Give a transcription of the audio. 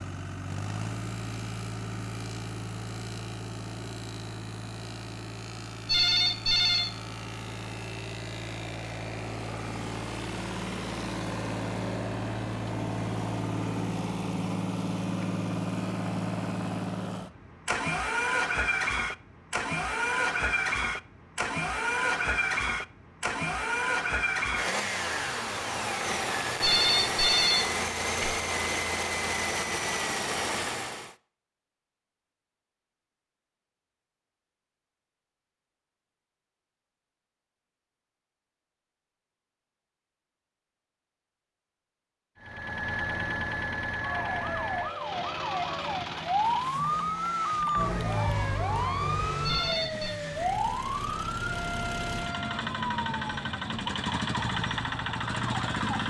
(no speech)